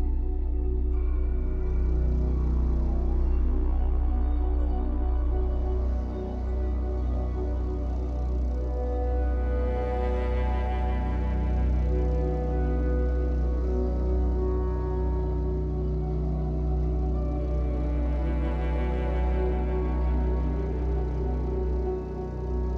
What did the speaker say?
(no speech)